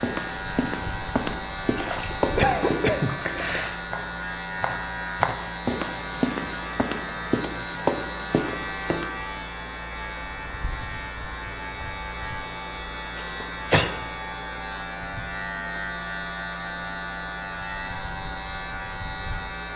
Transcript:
(no speech)